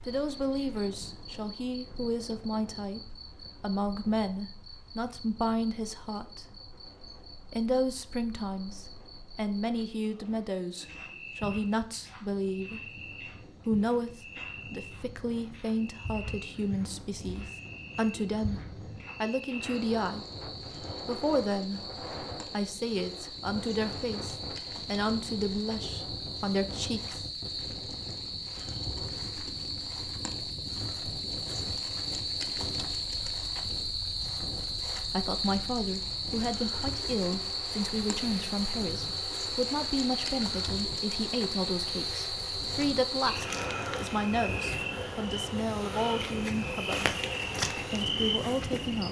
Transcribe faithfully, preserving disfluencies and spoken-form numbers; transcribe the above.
To those believers shall he who is of my type among men not bind his heart. In those springtimes and many-hued meadows shall he not believe, who knoweth the thickly faint-hearted human species. Unto them I look into the eye. Before them I say it unto their face, and unto the blush on their cheeks. I thought my father, who had been quite ill since we returned from Paris, would not be much benefited if he ate all those cakes. Freed at last is my nose from the smell of all human hubbub, and we were all taken up